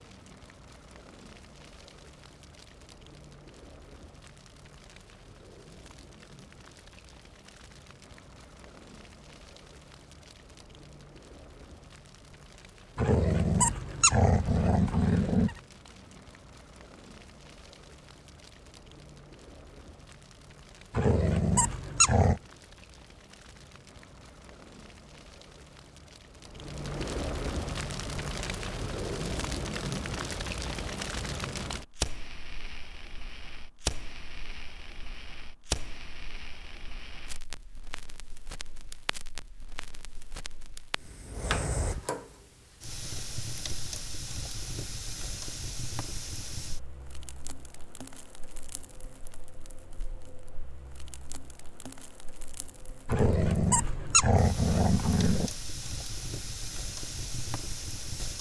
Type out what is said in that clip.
(no speech)